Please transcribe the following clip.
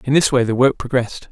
In this way the work progressed.